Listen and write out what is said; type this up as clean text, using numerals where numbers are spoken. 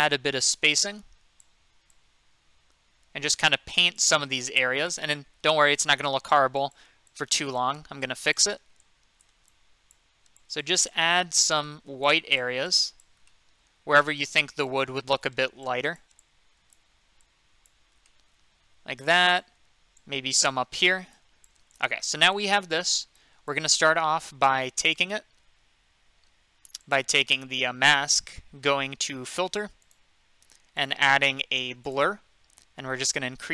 add a bit of spacing and just kind of paint some of these areas. And then don't worry, it's not going to look horrible for too long. I'm going to fix it. So just add some white areas wherever you think the wood would look a bit lighter. Like that. Maybe some up here. Okay, so now we have this. We're going to start off by taking it. By taking the mask, going to filter, and adding a blur. And we're just going to increase